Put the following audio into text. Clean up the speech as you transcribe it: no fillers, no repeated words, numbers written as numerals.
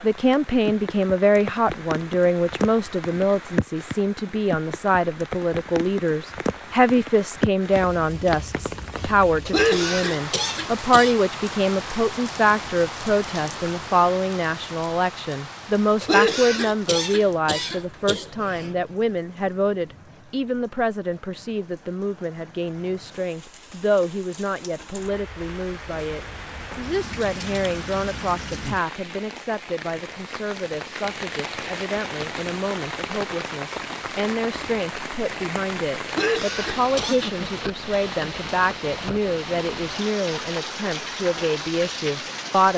The campaign became a very hot one, during which most of the militancy seemed to be on the side of the political leaders. Heavy fists came down on desks. Power to free women, a party which became a potent factor of protest in the following national election. The most backward member realized for the first time that women had voted. Even the president perceived that the movement had gained new strength, though he was not yet politically moved by it. This red herring drawn across the path had been accepted by the conservative suffragists evidently in a moment of hopelessness, and their strength put behind it. But the politicians who persuaded them to back it knew that it was merely an attempt to evade the issue.